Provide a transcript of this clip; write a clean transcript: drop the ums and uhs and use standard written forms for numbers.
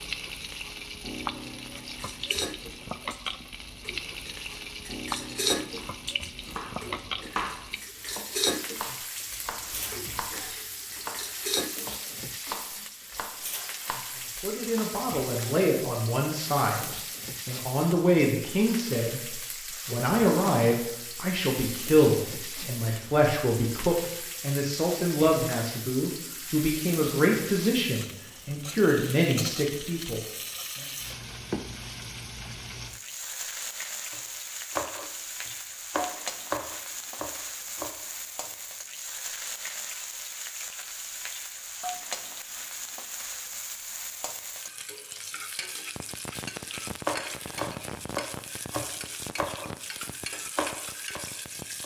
Put it in a bottle and lay it on one side. And on the way the king said, "When I arrive, I shall be killed, and my flesh will be cooked." And the Sultan loved Hassebu, who became a great physician and cured many sick people.